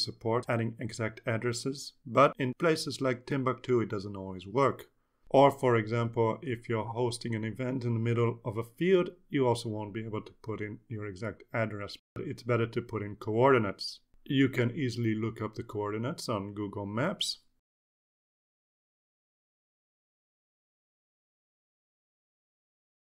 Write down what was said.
support adding exact addresses, but in places like Timbuktu it doesn't always work. Or for example, if you're hosting an event in the middle of a field, you also won't be able to put in your exact address. It's better to put in coordinates. You can easily look up the coordinates on Google Maps.